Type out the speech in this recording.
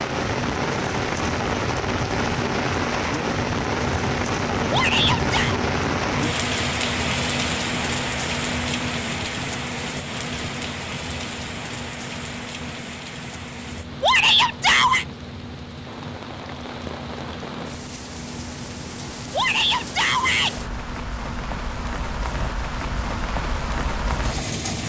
(no speech)